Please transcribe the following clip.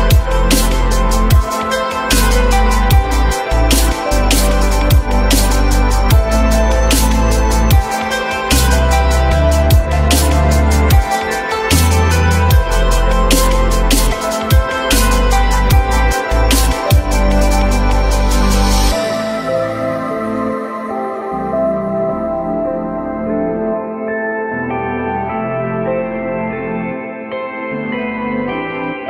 (no speech)